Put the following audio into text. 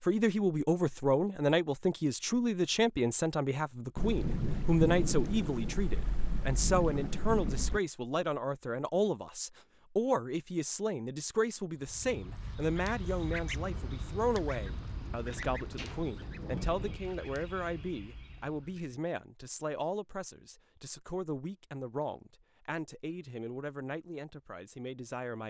For either he will be overthrown, and the knight will think he is truly the champion sent on behalf of the queen, whom the knight so evilly treated, and so an eternal disgrace will light on Arthur and all of us. Or, if he is slain, the disgrace will be the same, and the mad young man's life will be thrown away. Bow this goblet to the queen, and tell the king that wherever I be, I will be his man, to slay all oppressors, to succor the weak and the wronged, and to aid him in whatever knightly enterprise he may desire my